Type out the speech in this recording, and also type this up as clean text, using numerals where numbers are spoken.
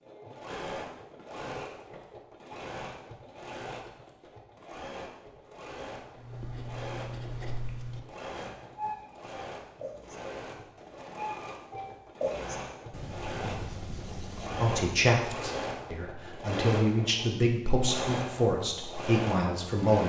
He chaffed here until he reached the big post-oak forest 8 miles from Mullingar.